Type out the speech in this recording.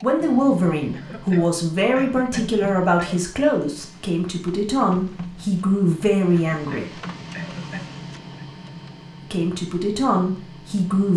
When the Wolverine, who was very particular about his clothes, came to put it on, he grew very angry.